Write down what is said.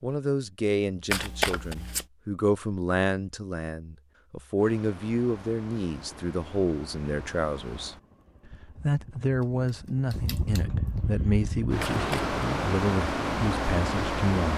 One of those gay and gentle children who go from land to land, affording a view of their knees through the holes in their trousers. That there was nothing in it that Maisie would just little whose passage to know.